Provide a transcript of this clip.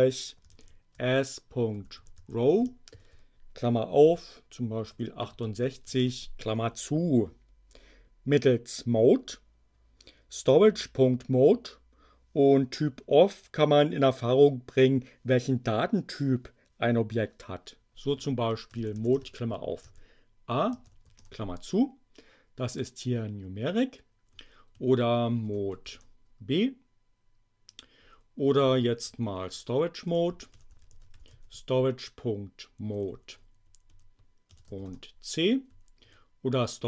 s.row, Klammer auf, zum Beispiel 68, Klammer zu, mittels Mode, Storage.mode und Typ Off kann man in Erfahrung bringen, welchen Datentyp ein Objekt hat. So zum Beispiel Mode, Klammer auf, A, Klammer zu, das ist hier Numeric, oder Mode B, oder jetzt mal Storage Mode, Storage.mode und C oder